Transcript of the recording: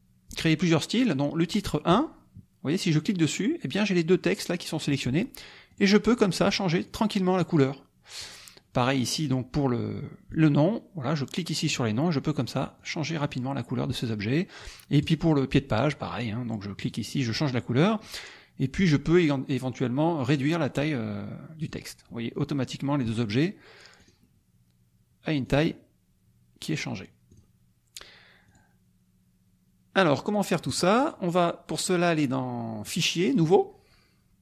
créer plusieurs styles, dont le titre 1, vous voyez, si je clique dessus, eh bien j'ai les deux textes là qui sont sélectionnés, et je peux comme ça changer tranquillement la couleur. Pareil ici donc pour le nom, voilà, je clique ici sur les noms, et je peux comme ça changer rapidement la couleur de ces objets. Et puis pour le pied de page, pareil, hein, donc je clique ici, je change la couleur, et puis je peux éventuellement réduire la taille du texte. Vous voyez automatiquement les deux objets à une taille qui est changée. Alors comment faire tout ça? On va pour cela aller dans Fichier, Nouveau,